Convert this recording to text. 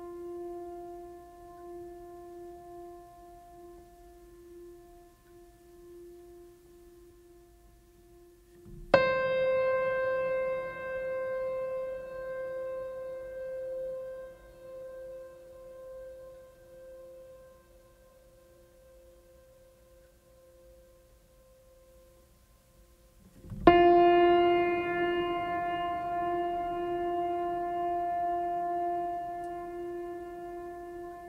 (no speech)